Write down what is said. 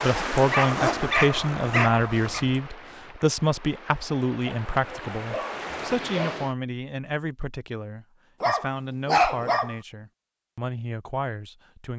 the foregoing expectation of the matter be received, this must be absolutely impracticable. Such uniformity in every particular is found in no part of nature. Money he acquires to